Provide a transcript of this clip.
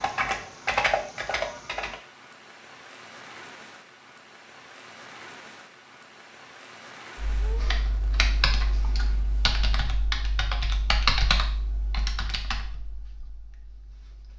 (no speech)